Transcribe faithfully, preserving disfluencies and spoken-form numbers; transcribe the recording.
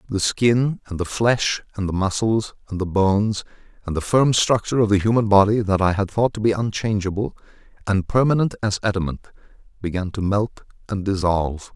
The skin and the flesh and the muscles and the bones and the firm structure of the human body that I had thought to be unchangeable and permanent as adamant began to melt and dissolve.